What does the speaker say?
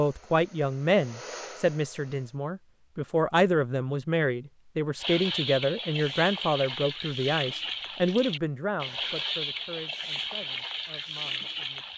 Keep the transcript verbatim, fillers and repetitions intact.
"Both quite young men," said Mister Dinsmore. "Before either of them was married. They were skating together, and your grandfather broke through the ice, and would have been drowned but for the courage and presence of mind of Mister